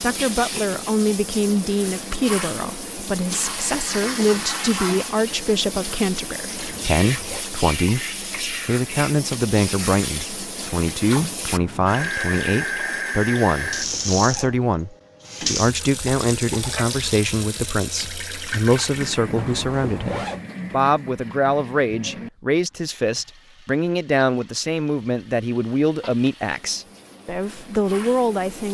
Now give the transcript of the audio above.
Dr. Butler only became Dean of Peterborough, but his successor lived to be Archbishop of Canterbury. 10, 20. Here the countenance of the banker brightened. 22, 25, 28, 31. Noir 31. The Archduke now entered into conversation with the prince, and most of the circle who surrounded him. Bob, with a growl of rage, raised his fist, bringing it down with the same movement that he would wield a meat axe. Though the world, I think,